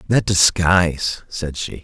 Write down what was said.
"That disguise," said she.